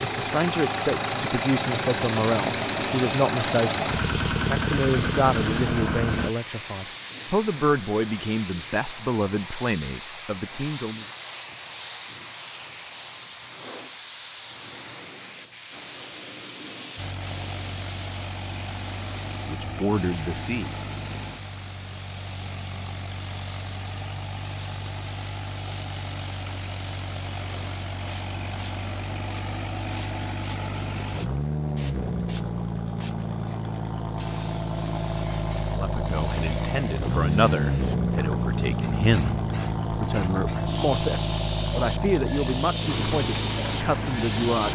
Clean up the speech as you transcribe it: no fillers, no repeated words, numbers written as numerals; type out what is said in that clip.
The stranger expected to produce an effect on Morel. He was not mistaken. Maximilian started as if he had been electrified. Po the Bird Boy became the best beloved playmate of the Queen's only... which bordered the sea. Lepico had intended for another, had overtaken him. Returned Morcerf, but I fear that you'll be much disappointed, accustomed as you are